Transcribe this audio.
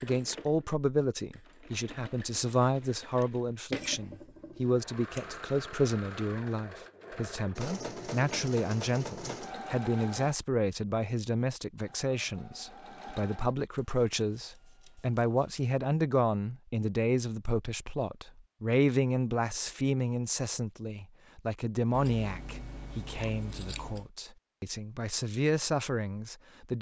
Against all probability, he should happen to survive this horrible infliction, he was to be kept close prisoner during life. His temper, naturally ungentle, had been exasperated by his domestic vexations, by the public reproaches, and by what he had undergone in the days of the Popish plot. Raving and blaspheming incessantly, like a demoniac, he came to the court, by severe sufferings, the